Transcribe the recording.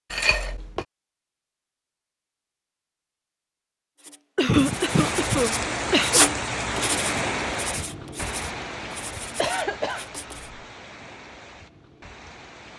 (no speech)